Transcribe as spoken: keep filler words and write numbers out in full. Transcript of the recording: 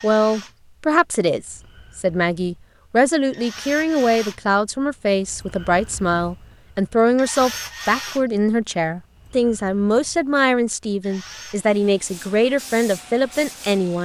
"Well, perhaps it is," said Maggie, resolutely clearing away the clouds from her face with a bright smile and throwing herself backward in her chair. "Things I most admire in Stephen is that he makes a greater friend of Philip than anyone.